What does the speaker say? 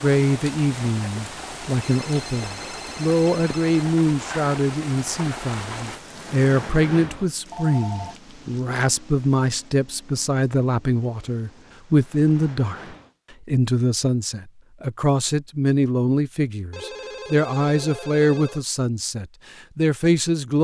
Grey the evening, like an opal, lo a grey moon shrouded in sea fog, air pregnant with spring, rasp of my steps beside the lapping water, within the dark, into the sunset. Across it many lonely figures, their eyes aflare with the sunset, their faces glow